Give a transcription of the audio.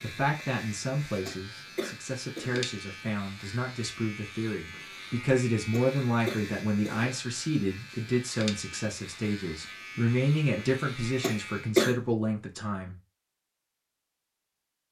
The fact that in some places successive terraces are found does not disprove the theory, because it is more than likely that when the ice receded, it did so in successive stages, remaining at different positions for a considerable length of time.